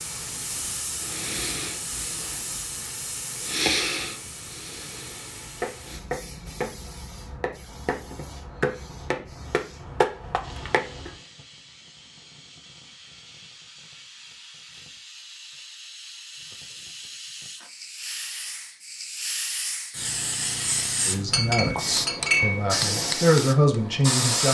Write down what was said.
There's her husband changing his job.